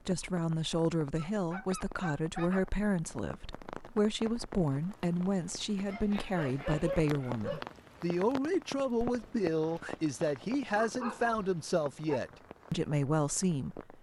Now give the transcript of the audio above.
Just round the shoulder of the hill was the cottage where her parents lived, where she was born and whence she had been carried by the beggar woman. The only trouble with Bill is that he hasn't found himself yet. It may well seem,